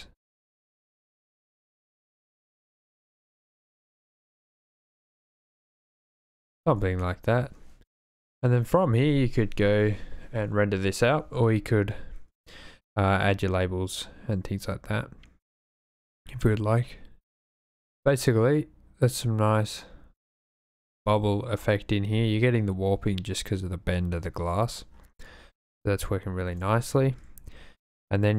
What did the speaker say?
Something like that. And then from here you could go and render this out, or you could add your labels and things like that if you would like. Basically, that's some nice bubble effect in here. You're getting the warping just because of the bend of the glass. That's working really nicely. And then